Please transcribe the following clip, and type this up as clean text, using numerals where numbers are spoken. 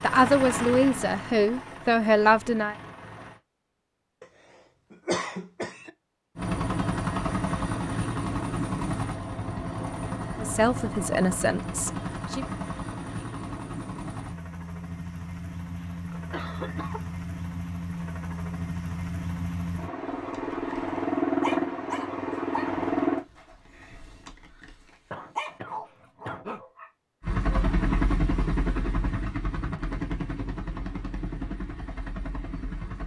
The other was Louisa, who, though her love denied herself of his innocence, she